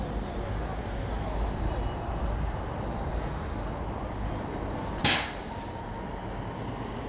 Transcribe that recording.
(no speech)